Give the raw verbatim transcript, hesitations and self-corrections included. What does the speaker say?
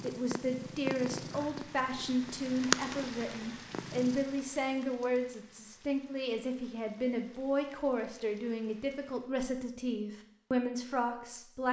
It was the dearest old-fashioned tune ever written, and Billy sang the words as distinctly as if he had been a boy chorister doing a difficult recitative. Women's frocks, black